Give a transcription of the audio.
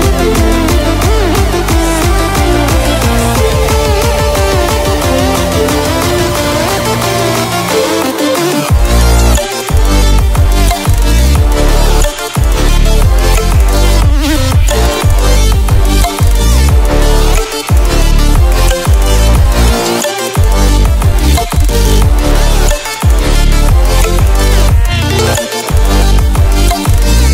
(no speech)